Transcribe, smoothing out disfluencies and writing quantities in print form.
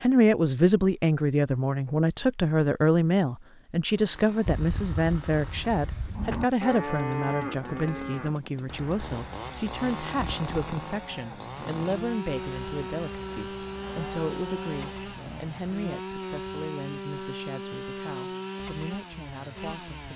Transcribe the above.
Henriette was visibly angry the other morning when I took to her the early mail, and she discovered that Mrs. Van Varkshad had got ahead of her in the matter of Jockobinski, the monkey virtuoso. She turns hash into a confection, and liver and bacon into a delicacy, and so it was agreed, and Henriette successfully landed Mrs. Shad's musicale, the Moonlight Train out of Boston for